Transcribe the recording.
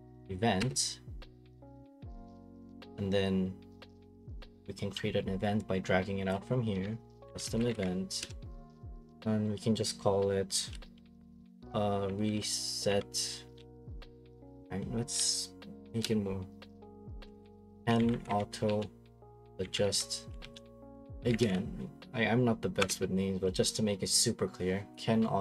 event, and then we can create an event by dragging it out from here, custom event, and we can just call it reset. Right, let's make it more and auto adjust. Again, I'm not the best with names, but just to make it super clear, can